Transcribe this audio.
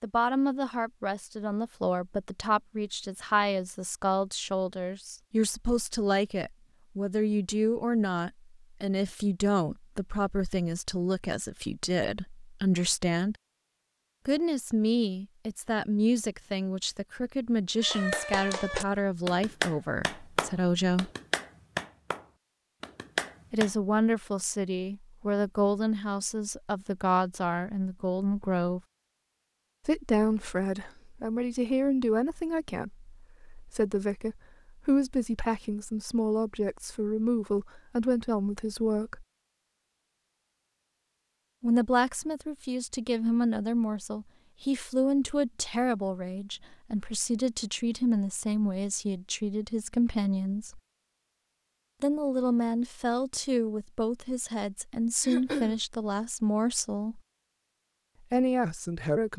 The bottom of the harp rested on the floor, but the top reached as high as the skull's shoulders. You're supposed to like it, whether you do or not, and if you don't, the proper thing is to look as if you did. Understand? Goodness me, it's that music thing which the crooked magician scattered the powder of life over, said Ojo. It is a wonderful city, where the golden houses of the gods are in the golden grove. Sit down, Fred. I'm ready to hear and do anything I can, said the vicar, who was busy packing some small objects for removal and went on with his work. When the blacksmith refused to give him another morsel, he flew into a terrible rage and proceeded to treat him in the same way as he had treated his companions. Then the little man fell to with both his heads and soon finished the last morsel. Aeneas and Heracles